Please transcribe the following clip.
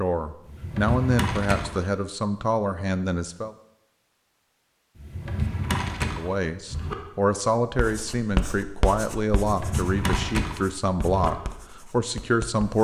door. Now and then perhaps the head of some taller hand than is felt at the waist, or a solitary seaman creep quietly aloft to reef a sheet through some block, or secure some